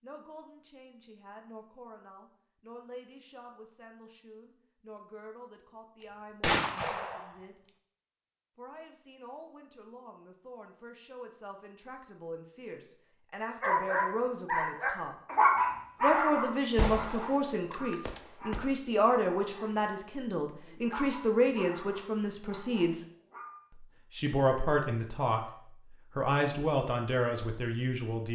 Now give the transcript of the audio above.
No golden chain she had, nor coronal, nor lady shod with sandal shoon, nor girdle that caught the eye more than person did. For I have seen all winter long the thorn first show itself intractable and fierce, and after bear the rose upon its top. Therefore the vision must perforce increase the ardor which from that is kindled, increase the radiance which from this proceeds. She bore a part in the talk. Her eyes dwelt on Darrow's with their usual